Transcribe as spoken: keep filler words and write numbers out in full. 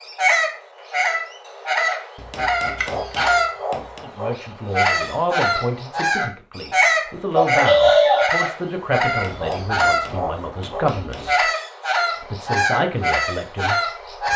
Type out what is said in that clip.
I should be holding the arm and pointing significantly, with a low bow, towards the decrepit old lady who had once been my mother's governess. But since I can recollect him,